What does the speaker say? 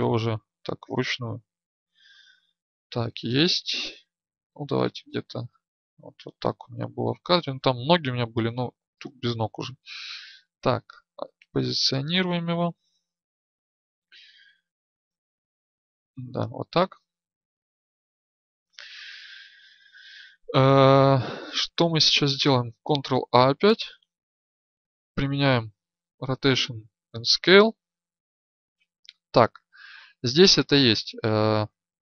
уже так вручную. Так, есть. Ну, давайте где-то вот так у меня было в кадре. Ну, там ноги у меня были, но тут без ног уже. Так, позиционируем его. Да, вот так. Что мы сейчас делаем? Ctrl-A опять. Применяем Rotation and Scale. Так, здесь это есть.